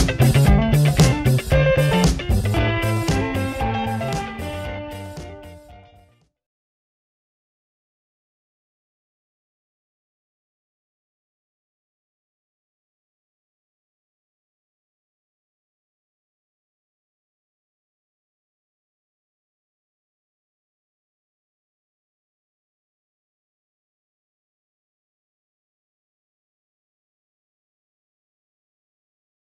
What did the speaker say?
(no speech)